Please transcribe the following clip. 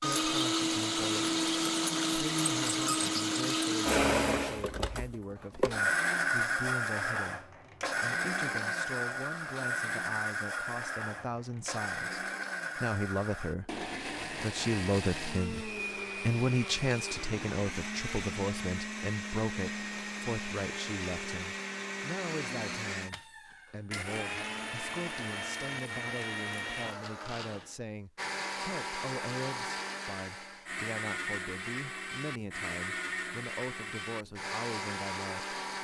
Handiwork of him whose doings are hidden, and each of them stole one glance into eyes that cost them 1,000 sighs. Now he loveth her, but she loatheth him. And when he chanced to take an oath of triple divorcement, and broke it, forthright she left him. Now is thy time. And behold, a scorpion stung the bodily in the palm, and he cried out, saying, Help, O Arabs! Did I not forbid thee, many a time, when the oath of divorce was always in thy mouth?